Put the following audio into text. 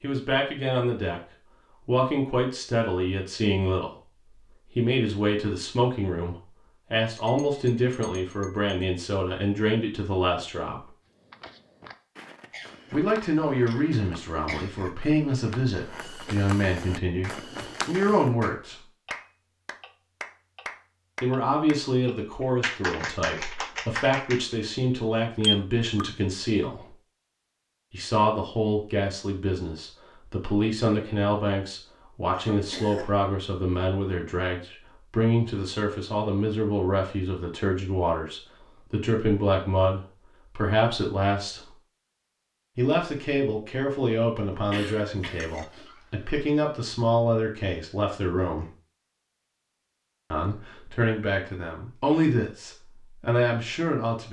He was back again on the deck, walking quite steadily yet seeing little. He made his way to the smoking room, asked almost indifferently for a brandy and soda, and drained it to the last drop. "We'd like to know your reason, Mr. Romilly, for paying us a visit," the young man continued. "In your own words." They were obviously of the chorus girl type, a fact which they seemed to lack the ambition to conceal. He saw the whole ghastly business, the police on the canal banks, watching the slow progress of the men with their drags, bringing to the surface all the miserable refuse of the turgid waters, the dripping black mud, perhaps at last. He left the cable carefully open upon the dressing table, and picking up the small leather case, left the room. Turning back to them, "Only this, and I am sure it ought to